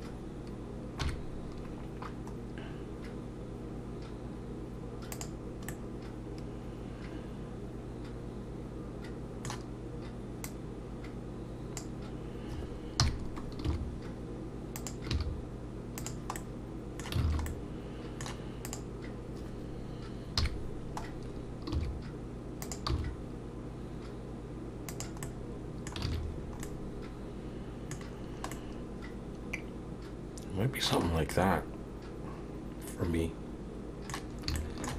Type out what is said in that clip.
Might be something like that for me.